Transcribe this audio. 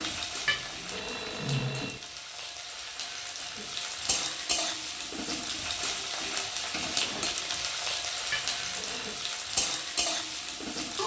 (no speech)